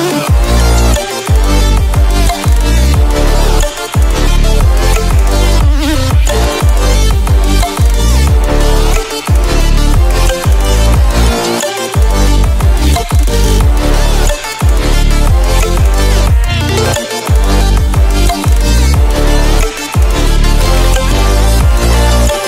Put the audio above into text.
(no speech)